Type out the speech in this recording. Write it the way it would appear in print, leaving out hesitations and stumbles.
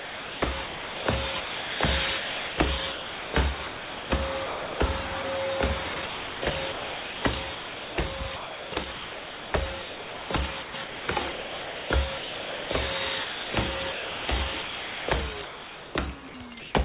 (no speech)